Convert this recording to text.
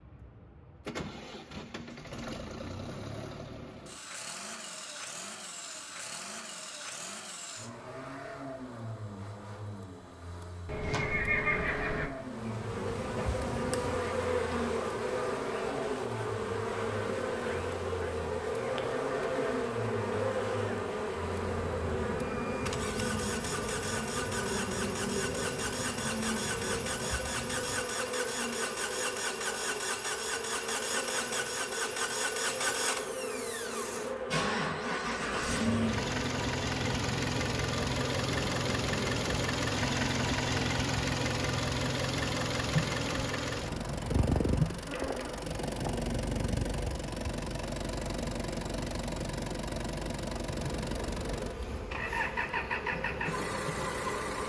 (no speech)